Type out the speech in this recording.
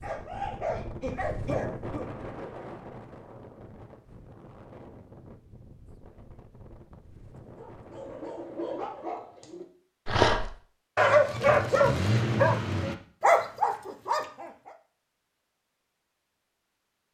(no speech)